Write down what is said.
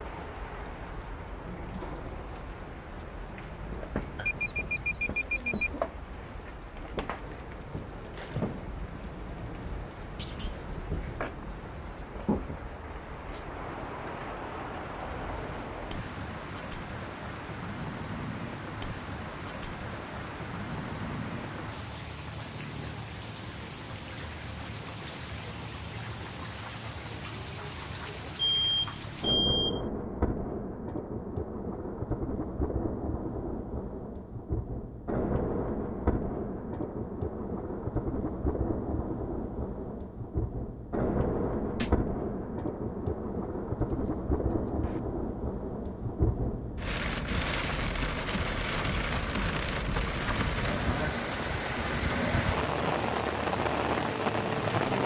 (no speech)